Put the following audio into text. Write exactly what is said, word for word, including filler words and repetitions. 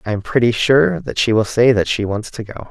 I'm pretty sure that she will say that she wants to go.